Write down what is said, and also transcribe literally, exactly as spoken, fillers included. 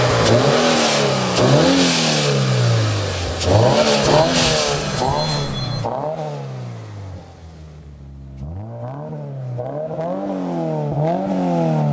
(no speech)